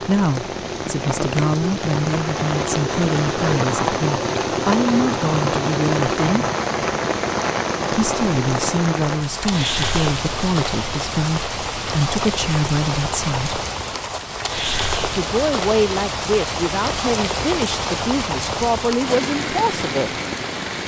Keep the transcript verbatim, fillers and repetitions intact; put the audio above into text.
"Now," said Mister Garland, when they had made some cooling fires of cloth, "I am not going to give you anything." Mister Eden seemed rather astonished to hear of the quality of his food, and took a chair by the bedside. To go away like this without having finished the business properly was impossible.